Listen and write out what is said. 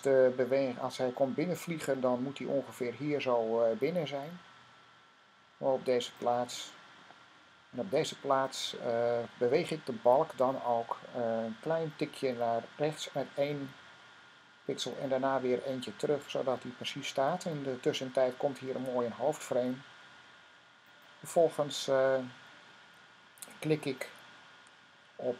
Als hij komt binnenvliegen, dan moet hij ongeveer hier zo binnen zijn. Op deze plaats. En op deze plaats beweeg ik de balk dan ook een klein tikje naar rechts met 1 pixel en daarna weer eentje terug, zodat hij precies staat. In de tussentijd komt hier een mooie hoofdframe. Vervolgens klik ik op